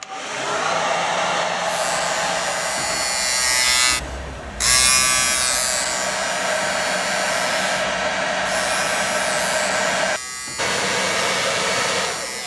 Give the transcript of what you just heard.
(no speech)